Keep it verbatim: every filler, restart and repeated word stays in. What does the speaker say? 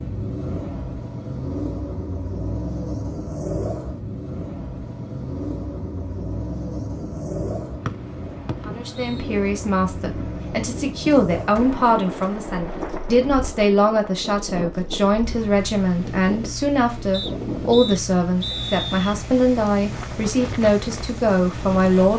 The imperious master, and to secure their own pardon from the Senate, did not stay long at the chateau, but joined his regiment, and soon after, all the servants, except my husband and I, received notice to go, for my lord